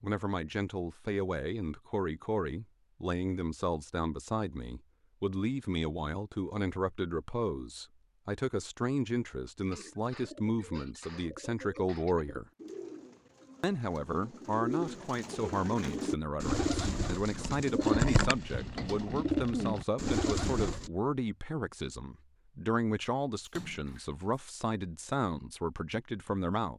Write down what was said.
whenever my gentle Fayaway and Cory Cory, laying themselves down beside me, would leave me a while to uninterrupted repose, I took a strange interest in the slightest movements of the eccentric old warrior. Men, however, are not quite so harmonious in their utterance, and when excited upon any subject, would work themselves up into a sort of wordy paroxysm, during which all descriptions of rough-sided sounds were projected from their mouths.